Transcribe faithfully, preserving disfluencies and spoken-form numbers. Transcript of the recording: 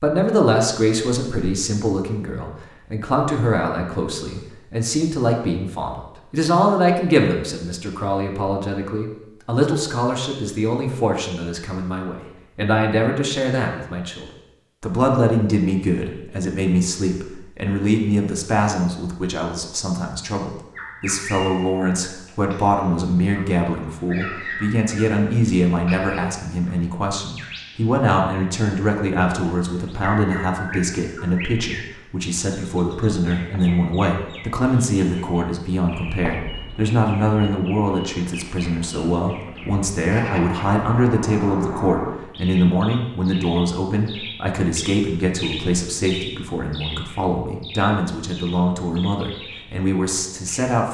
But nevertheless, Grace was a pretty, simple-looking girl and clung to her ally closely and seemed to like being fondled. "It is all that I can give them," said Mister Crawley apologetically. "A little scholarship is the only fortune that has come in my way, and I endeavor to share that with my children." The bloodletting did me good, as it made me sleep and relieved me of the spasms with which I was sometimes troubled. This fellow Lawrence, who at bottom was a mere gabbling fool, began to get uneasy at my never asking him any questions. He went out and returned directly afterwards with a pound and a half of biscuit and a pitcher, which he set before the prisoner, and then went away. The clemency of the court is beyond compare. There's not another in the world that treats its prisoners so well. Once there, I would hide under the table of the court, and in the morning, when the door was open, I could escape and get to a place of safety before anyone could follow me. Diamonds which had belonged to her mother, and we were to set out